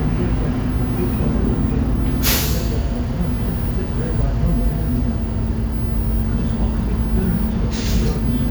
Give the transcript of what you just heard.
(no speech)